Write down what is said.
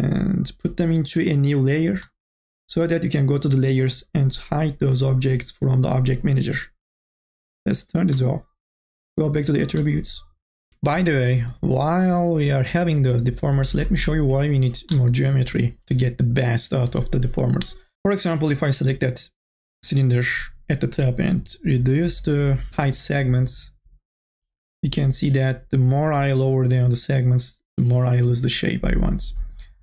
and put them into a new layer so that you can go to the layers and hide those objects from the object manager. Let's turn this off. Go back to the attributes. By the way, while we are having those deformers, let me show you why we need more geometry to get the best out of the deformers. For example, if I select that cylinder at the top and reduce the height segments, you can see that the more I lower down the segments, the more I lose the shape I want.